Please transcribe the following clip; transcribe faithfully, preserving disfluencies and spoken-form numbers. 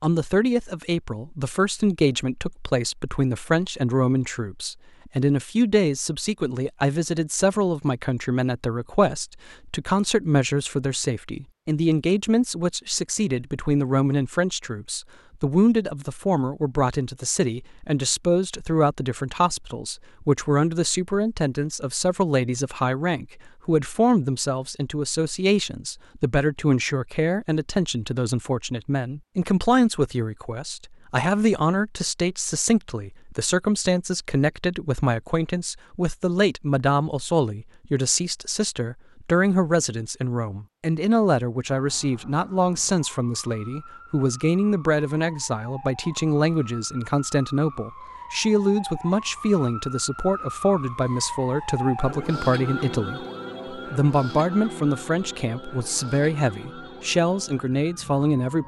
On the thirtieth of April, the first engagement took place between the French and Roman troops, and in a few days subsequently I visited several of my countrymen at their request to concert measures for their safety. In the engagements which succeeded between the Roman and French troops, the wounded of the former were brought into the city and disposed throughout the different hospitals, which were under the superintendence of several ladies of high rank, who had formed themselves into associations, the better to ensure care and attention to those unfortunate men. In compliance with your request, I have the honor to state succinctly the circumstances connected with my acquaintance with the late Madame Ossoli, your deceased sister, during her residence in Rome. And in a letter which I received not long since from this lady, who was gaining the bread of an exile by teaching languages in Constantinople, she alludes with much feeling to the support afforded by Miss Fuller to the Republican party in Italy. The bombardment from the French camp was very heavy, shells and grenades falling in every